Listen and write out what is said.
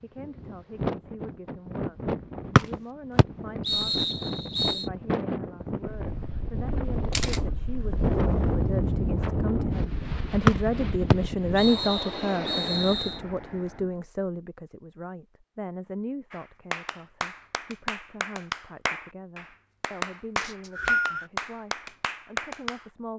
He came to tell Higgins he would give him work. He was more annoyed to find Margaret there than by hearing her last words, for then he understood that she was the woman who had urged Higgins to come to him, and he dreaded the admission of any thought of her as a motive to what he was doing solely because it was right. Then, as a new thought came across her, he pressed her hands tightly together. Bill had been peeling a peach for his wife, and cutting off a small